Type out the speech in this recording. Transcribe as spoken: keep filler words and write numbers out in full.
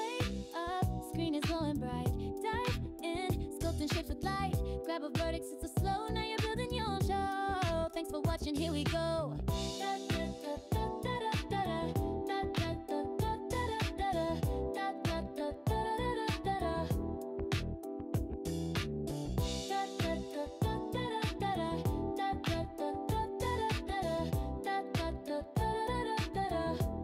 Wake up, screen is glowing bright. Dive in, sculpting shapes with light. Grab a vertex, it's so slow, now you're building your own show. Thanks for watching, here we go. Da, da, da, da, da, da, da, da, da, da, da, da, da, da, da, da, da.